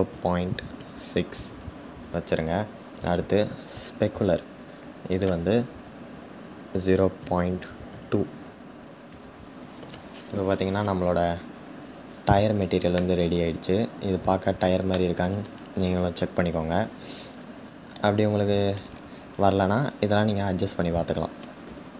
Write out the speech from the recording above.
0.6 வச்சுருங்க. அடுத்து ஸ்பெக்குலர் இது வந்து 0.2. இப்போ பார்த்திங்கன்னா நம்மளோட டயர் மெட்டீரியல் வந்து ரெடி ஆகிடுச்சு. இது பார்க்க டயர் மாதிரி இருக்கான்னு நீங்கள் செக் பண்ணிக்கோங்க. அப்படி உங்களுக்கு வரலன்னா இதெல்லாம் நீங்கள் அட்ஜஸ்ட் பண்ணி பார்த்துக்கலாம்.